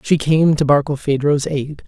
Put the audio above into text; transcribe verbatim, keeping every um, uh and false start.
She came to Barkilphedro's aid.